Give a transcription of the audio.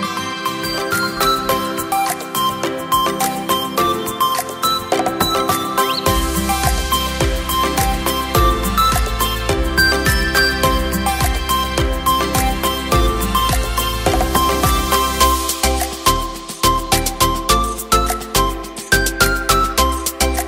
(no speech)